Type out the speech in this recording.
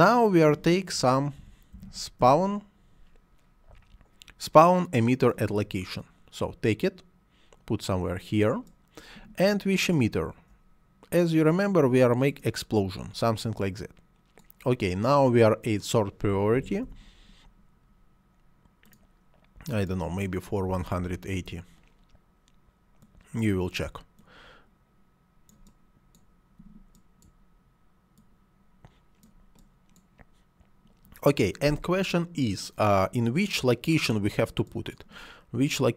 Now we are take some spawn emitter at location. So take it, put somewhere here, and wish emitter. As you remember, we are make explosion, something like that. Okay, now we are at sort priority. I don't know, maybe for 180. You will check. Okay, and question is, in which location we have to put it? Which